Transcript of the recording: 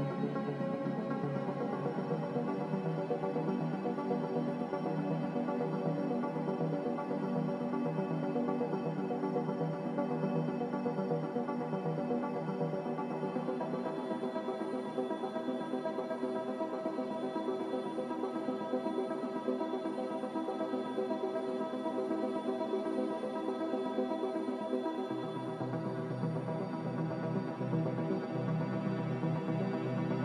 (no speech)